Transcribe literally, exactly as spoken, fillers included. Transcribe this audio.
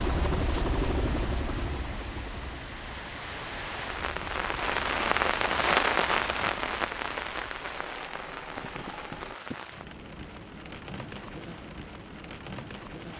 (no speech)